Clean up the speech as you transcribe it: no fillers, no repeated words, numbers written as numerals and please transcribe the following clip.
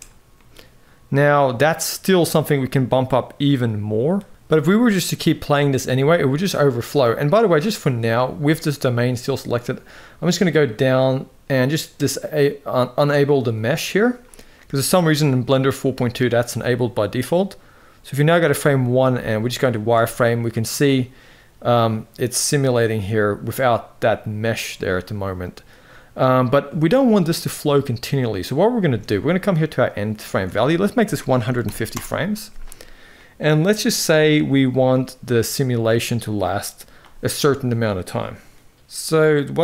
Now that's still something we can bump up even more. But if we were just to keep playing this anyway, it would just overflow. And by the way, just for now, with this domain still selected, I'm just gonna go down and just this unable the mesh here. Because for some reason in Blender 4.2, that's enabled by default. So if you now go to frame 1 and we're just going to wireframe, we can see it's simulating here without that mesh there at the moment. But we don't want this to flow continually. So what we're going to do, we're going to come here to our end frame value. Let's make this 150 frames. And let's just say we want the simulation to last a certain amount of time. So what